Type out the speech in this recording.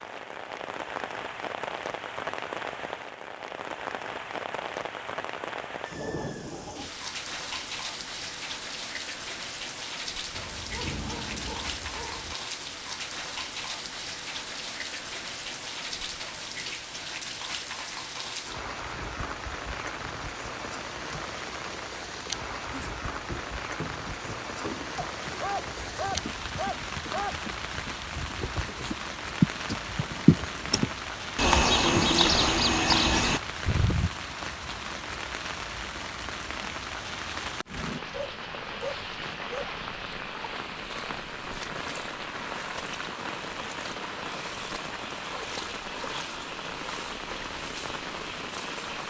(no speech)